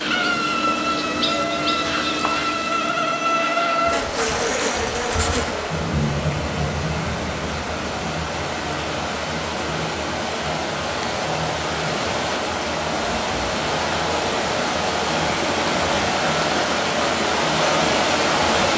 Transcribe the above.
(no speech)